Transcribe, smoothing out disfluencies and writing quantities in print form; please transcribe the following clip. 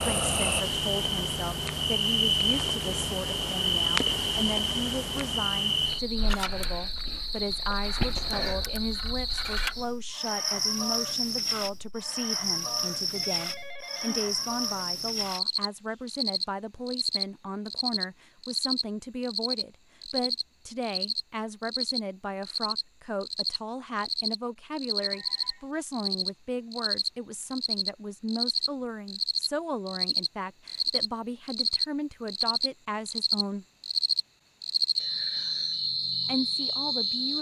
Prince Spencer told himself that he was used to this sort of thing now, and that he was resigned to the inevitable. But his eyes were troubled and his lips were closed shut as he motioned the girl to precede him into the den. In days gone by, the law, as represented by the policeman on the corner, was something to be avoided. But today, as represented by a frock coat, a tall hat, and a vocabulary bristling with big words, it was something that was most alluring, so alluring, in fact, that Bobby had determined to adopt it as his own and see all the beauty